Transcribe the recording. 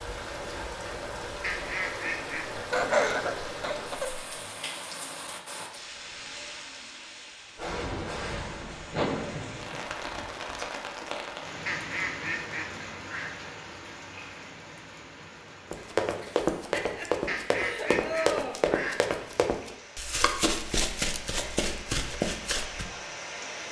(no speech)